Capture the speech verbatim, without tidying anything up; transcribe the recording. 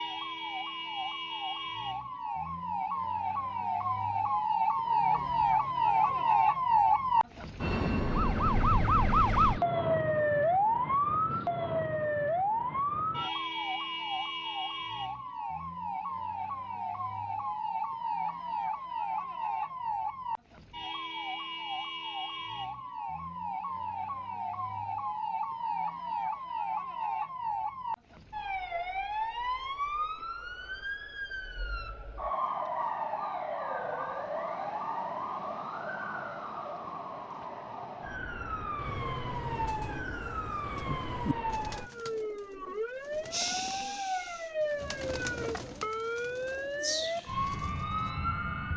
(no speech)